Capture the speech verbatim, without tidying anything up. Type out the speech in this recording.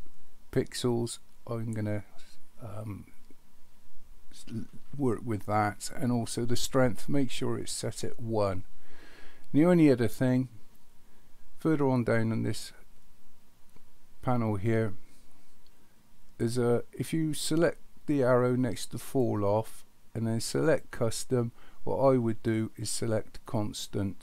pixels, I'm gonna um, work with that, and also the strength, make sure it's set at one. The only other thing, further on down on this panel here, there's a, if you select the arrow next to fall off and then select custom, what I would do is select constant,